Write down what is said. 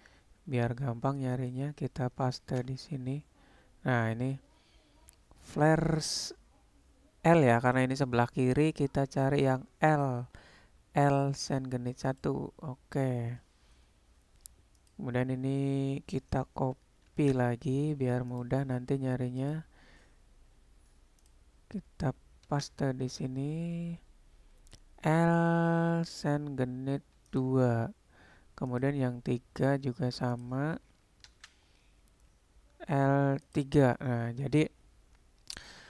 Biar gampang nyarinya, kita paste di sini. Nah, ini flares L ya, karena ini sebelah kiri, kita cari yang L send genit 1. Oke. Kemudian ini kita copy lagi biar mudah nanti nyarinya. Kita paste di sini L send genit 2. Kemudian yang 3 juga sama L3. Nah, jadi